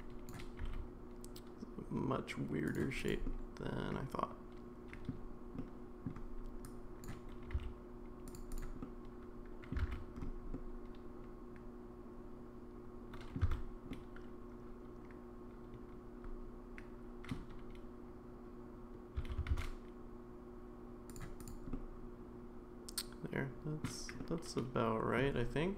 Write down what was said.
Much weirder shape than I thought. There, that's about right, I think.